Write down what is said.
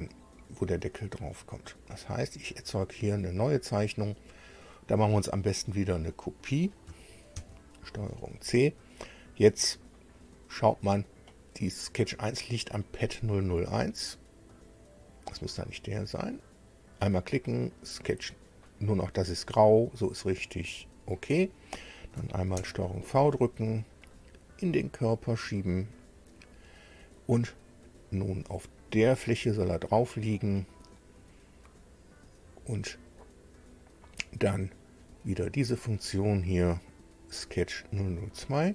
wo der Deckel drauf kommt. Das heißt, ich erzeuge hier eine neue Zeichnung. Da machen wir uns am besten wieder eine Kopie. Steuerung C. Jetzt schaut man, die Sketch 1 liegt am Pad 001. Das müsste eigentlich der sein. Einmal klicken, Sketch, nur noch das ist grau, so ist richtig, okay. Dann einmal Steuerung V drücken, in den Körper schieben und nun auf der Fläche soll er drauf liegen und dann wieder diese Funktion hier, Sketch 002.